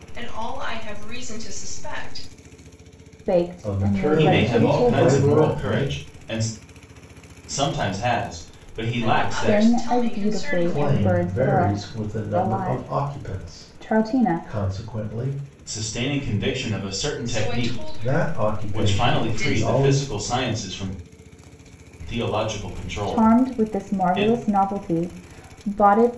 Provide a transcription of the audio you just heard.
and all I have reason to suspect. Faked. He may have all kinds of moral courage, and sometimes has, but he lacks that. Tell me concerning birds varies with the number of occupants. Troutina. Consequently, sustaining conviction of a certain technique, which finally frees the physical sciences from theological control. Charmed with this marvelous novelty, bought it